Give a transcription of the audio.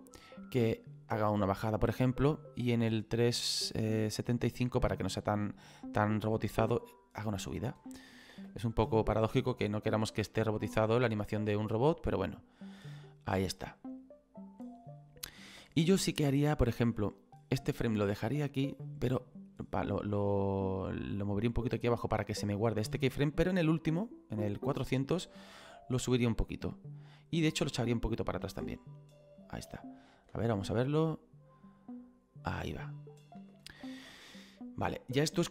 que haga una bajada, por ejemplo, y en el 3.75, para que no sea tan robotizado, haga una subida. Es un poco paradójico que no queramos que esté robotizado la animación de un robot, pero bueno, ahí está. Y yo sí que haría, por ejemplo, este frame lo dejaría aquí, pero lo movería un poquito aquí abajo para que se me guarde este keyframe, pero en el último, en el 400, lo subiría un poquito. Y de hecho lo echaría un poquito para atrás también. Ahí está. A ver, vamos a verlo. Ahí va. Vale, ya esto es